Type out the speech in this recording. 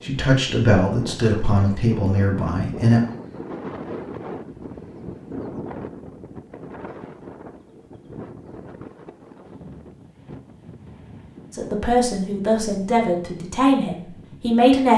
She touched a bell that stood upon a table nearby, and the person who thus endeavoured to detain him, he made an effort